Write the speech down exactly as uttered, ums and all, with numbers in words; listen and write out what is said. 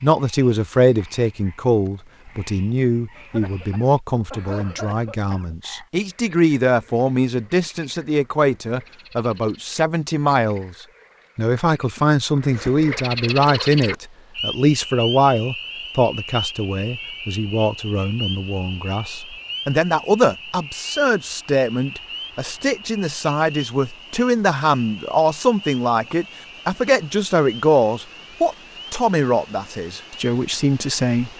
Not that he was afraid of taking cold, but he knew he would be more comfortable in dry garments. Each degree, therefore, means a distance at the equator of about seventy miles. Now, if I could find something to eat, I'd be right in it, at least for a while, thought the castaway as he walked around on the warm grass. And then that other absurd statement, a stitch in the side is worth two in the hand, or something like it. I forget just how it goes. What tommy rot that is. Joe, which seemed to say,